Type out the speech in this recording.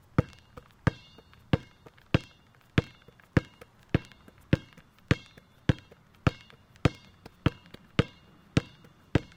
(no speech)